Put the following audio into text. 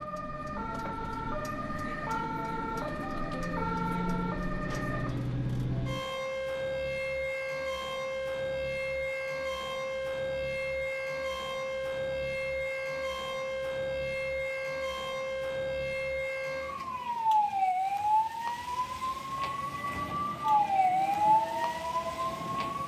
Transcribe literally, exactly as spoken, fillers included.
(no speech)